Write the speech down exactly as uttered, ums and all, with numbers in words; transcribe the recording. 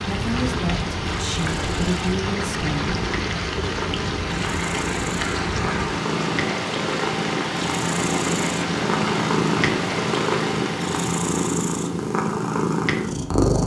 Echo's left cheek with a green skin.